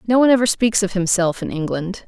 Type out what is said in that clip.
No one ever speaks of himself in England.